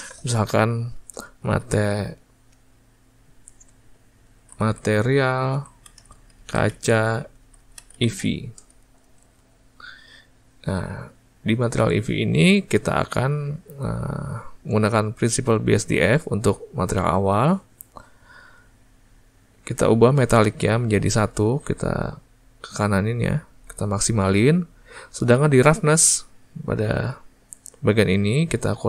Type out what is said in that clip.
Misalkan material kaca EV. Nah, di material EV ini kita akan menggunakan prinsip BSDF untuk material awal. Kita ubah metaliknya menjadi 1, kita ke kananin ya, kita maksimalin. Sedangkan di roughness pada bagian ini kita